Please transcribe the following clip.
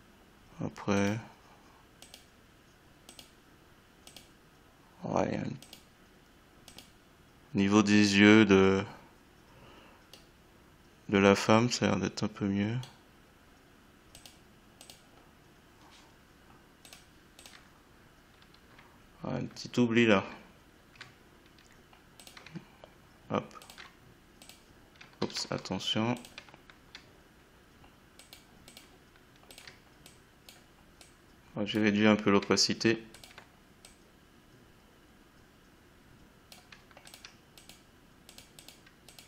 Après, ouais, au niveau des yeux de la femme, ça a l'air d'être un peu mieux. Ouais, un petit oubli là. Hop. Oups, attention. J'ai réduit un peu l'opacité.